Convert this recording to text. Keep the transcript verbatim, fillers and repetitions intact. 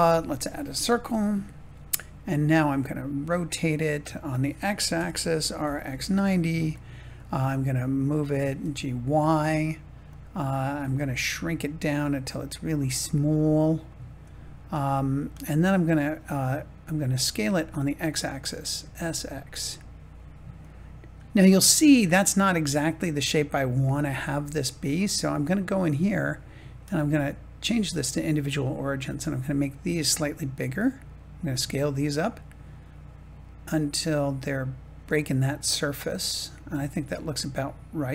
Uh, let's add a circle. And now I'm going to rotate it on the x-axis, R X ninety. Uh, I'm going to move it G Y. Uh, I'm going to shrink it down until it's really small. Um, and then I'm going to uh, I'm going to scale it on the x-axis, S X. Now you'll see that's not exactly the shape I want to have this be. So I'm going to go in here and I'm going to change this to individual origins, and I'm going to make these slightly bigger. I'm going to scale these up until they're breaking that surface. And I think that looks about right.